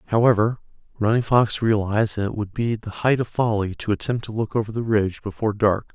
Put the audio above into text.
However, Running Fox realized that it would be the height of folly to attempt to look over the ridge before dark.